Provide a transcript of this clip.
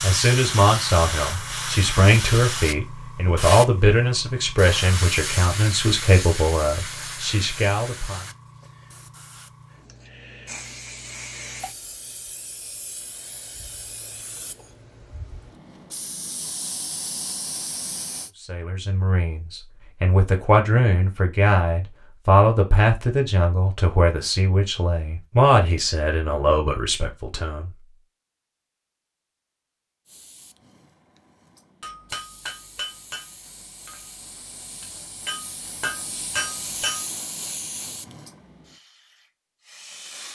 As soon as Maud saw him, she sprang to her feet, and with all the bitterness of expression which her countenance was capable of, she scowled upon him. Sailors and marines, and with the quadroon for guide, followed the path through the jungle to where the sea witch lay. "Maud," he said in a low but respectful tone.